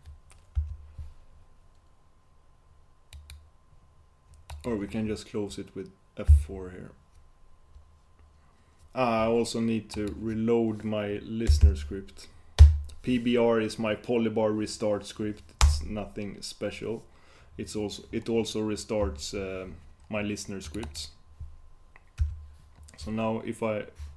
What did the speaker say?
Or we can just close it with F4 here. I also need to reload my listener script. PBR is my polybar restart script. It's nothing special. It also restarts my listener scripts. So now if I